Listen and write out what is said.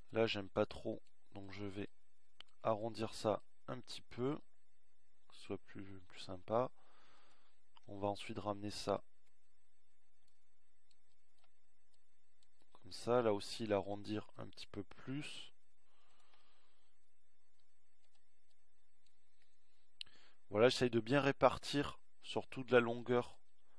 Là j'aime pas trop, donc je vais arrondir ça un petit peu, que ce soit plus sympa. On va ensuite ramener ça comme ça, là aussi l'arrondir un petit peu plus. Voilà, j'essaye de bien répartir sur toute la longueur